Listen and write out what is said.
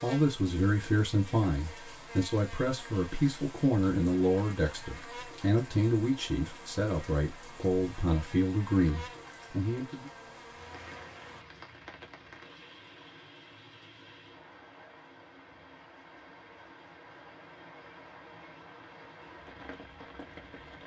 All this was very fierce and fine, and so I pressed for a peaceful corner in the lower dexter, and obtained a wheat sheaf set upright, gold upon a field of green, and he introduced.